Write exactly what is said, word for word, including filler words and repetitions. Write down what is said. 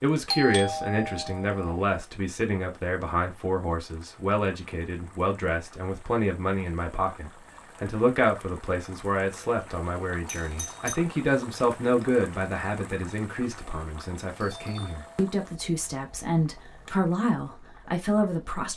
It was curious and interesting nevertheless to be sitting up there behind four horses, well educated, well dressed, and with plenty of money in my pocket, and to look out for the places where I had slept on my weary journey. I think he does himself no good by the habit that has increased upon him since I first came here. I moved up the two steps, and Carlyle, I fell over the prostrate